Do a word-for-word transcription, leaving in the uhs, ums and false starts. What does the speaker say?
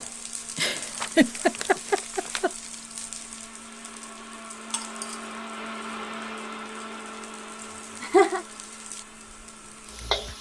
(no speech)